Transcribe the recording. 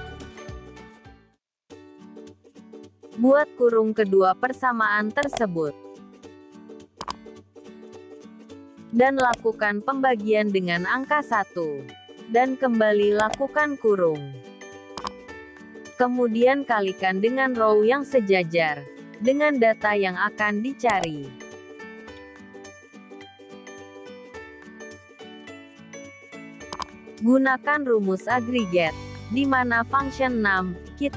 Buat kurung kedua persamaan tersebut. Dan lakukan pembagian dengan angka 1. Dan kembali lakukan kurung. Kemudian kalikan dengan row yang sejajar dengan data yang akan dicari. Gunakan rumus agregat, di mana function num,